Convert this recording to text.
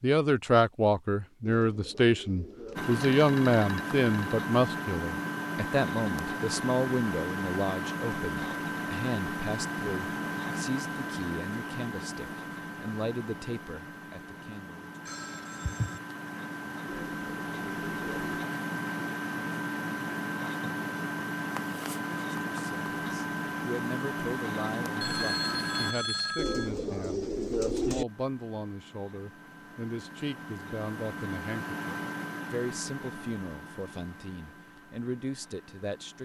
The other track walker nearer the station was a young man, thin but muscular. At that moment, the small window in the lodge opened. A hand passed through, seized the key and the candlestick, and lighted the taper at the candle. Who had never told a lie in his life. He had a stick in his hand, a small bundle on his shoulder, and his cheek was bound up in a handkerchief. Very simple funeral for Fantine, and reduced it to that strict